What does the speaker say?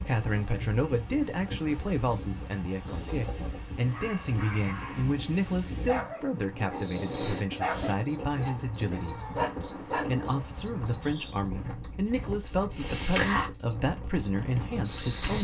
Catherine Petronova did actually play valses and the éclaircie, and dancing began, in which Nicholas still further captivated provincial society by his agility. An officer of the French army, and Nicholas felt that the presence of that prisoner enhanced his own